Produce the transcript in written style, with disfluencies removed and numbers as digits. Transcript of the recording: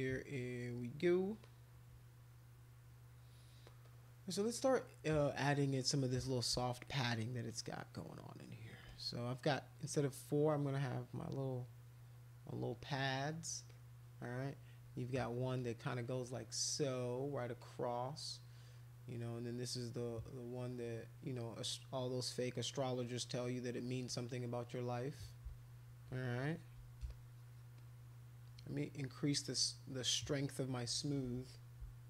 Here we go. So let's start adding in some of this little soft padding that it's got going on in here. So I've got, instead of 4, I'm going to have my little pads. All right. You've got one that kind of goes like so, right across, you know, and then this is the one that, you know, all those fake astrologers tell you that it means something about your life. All right. Let me increase the strength of my smooth.